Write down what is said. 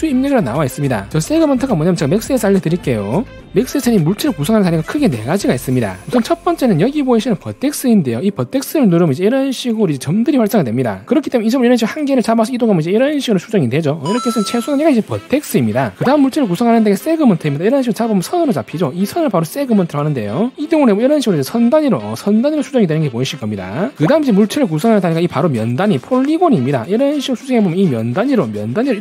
수입률이라고 나와 있습니다. 저 세그먼트가 뭐냐면 제가 맥스에서 알려드릴게요. 맥스에서는 이 물체를 구성하는 단위가 크게 4가지가 있습니다. 우선 첫 번째는 여기 보이시는 버텍스인데요. 이 버텍스를 누르면 이제 이런 식으로 이제 점들이 활성화됩니다. 그렇기 때문에 이 점을 이런 식으로 한 개를 잡아서 이동하면 이제 이런 식으로 수정이 되죠. 이렇게 해서 최소한 얘가 이제 버텍스입니다. 그 다음 물체를 구성하는 데가 세그먼트입니다. 이런 식으로 잡으면 선으로 잡히죠. 이 선을 바로 세그먼트로 하는데요. 이동을 해보면 이런 식으로 이제 선 단위로 수정이 되는 게 보이실 겁니다. 그 다음 이제 물체를 구성하는 단위가 이 바로 면 단위 폴리곤입니다. 이런 식으로 수정해보면 이 면 단위로